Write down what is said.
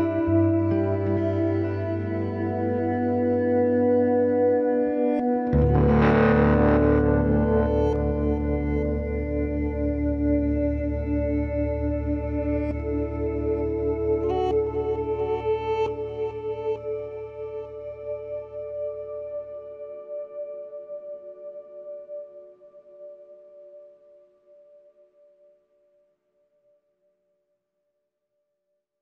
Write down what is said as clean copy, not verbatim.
(no speech)